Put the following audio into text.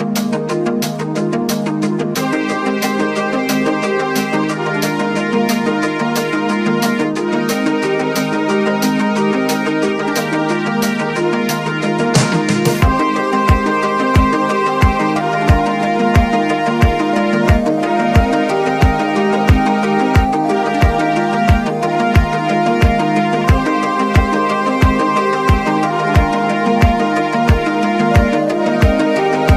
(no speech)